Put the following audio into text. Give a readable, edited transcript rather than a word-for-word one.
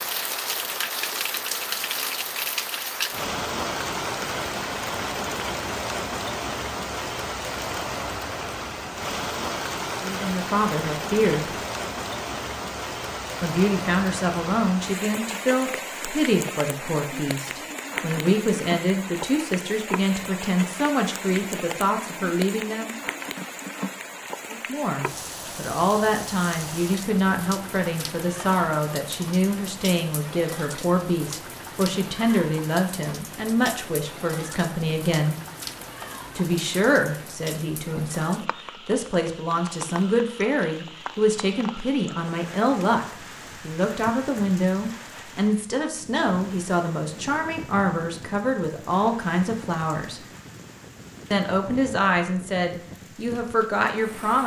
Even the Father had fear. When Beauty found herself alone, she began to feel pity for the poor beast. When the week was ended, the two sisters began to pretend so much grief at the thoughts of her leaving them. More. But all that time, Beauty could not help fretting for the sorrow that she knew her staying would give her poor beast, for she tenderly loved him, and much wished for his company again. "To be sure," said he to himself, "this place belongs to some good fairy, who has taken pity on my ill luck." He looked out of the window, and instead of snow, he saw the most charming arbors covered with all kinds of flowers. Then opened his eyes and said, "You have forgot your promise."